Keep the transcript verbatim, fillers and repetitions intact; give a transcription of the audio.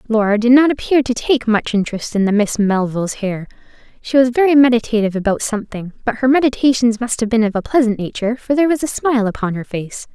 Laura did not appear to take much interest in the Miss Melvilles here. She was very meditative about something, but her meditations must have been of a pleasant nature, for there was a smile upon her face.